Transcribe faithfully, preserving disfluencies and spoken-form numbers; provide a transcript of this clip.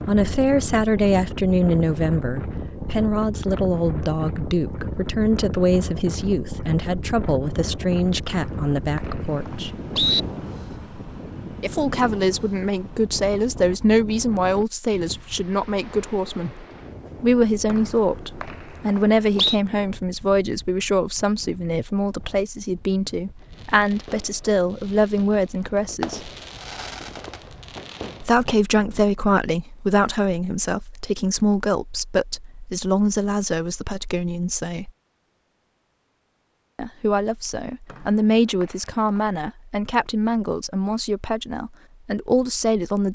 On a fair Saturday afternoon in November, Penrod's little old dog Duke returned to the ways of his youth and had trouble with a strange cat on the back porch. If all cavaliers wouldn't make good sailors, there is no reason why all sailors should not make good horsemen. We were his only thought, and whenever he came home from his voyages we were sure of some souvenir from all the places he had been to, and, better still, of loving words and caresses. Thalcave drank very quietly, without hurrying himself, taking small gulps, but as long as a lazo, as the Patagonians say. Who I love so, and the Major with his calm manner, and Captain Mangles, and Monsieur Paganel, and all the sailors on the